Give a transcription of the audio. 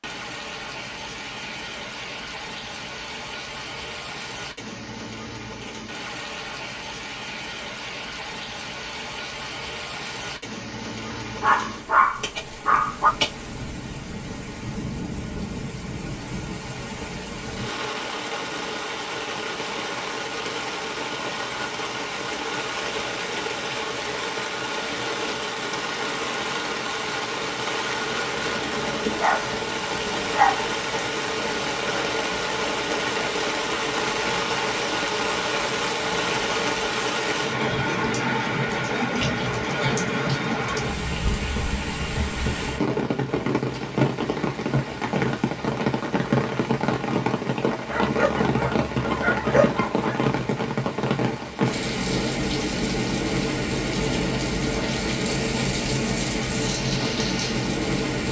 (no speech)